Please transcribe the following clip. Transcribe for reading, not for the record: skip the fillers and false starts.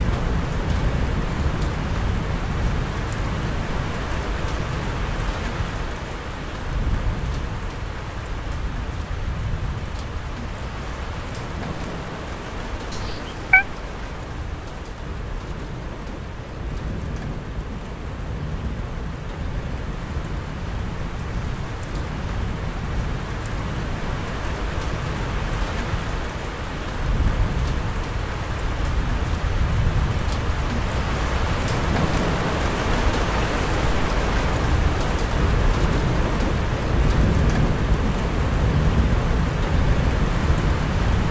(no speech)